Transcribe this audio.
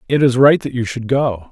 It is right that you should go.